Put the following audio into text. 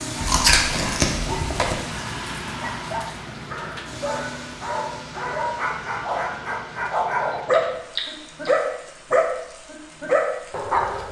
(no speech)